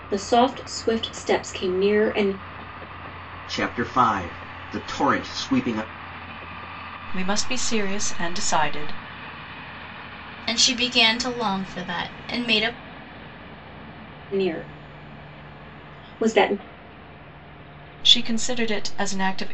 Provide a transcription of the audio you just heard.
The soft, swift steps came nearer and... Chapter 5. The torrent sweeping up. We must be serious and decided. And she began to long for that, and made up... Nearer. Was that... She considered it as an act of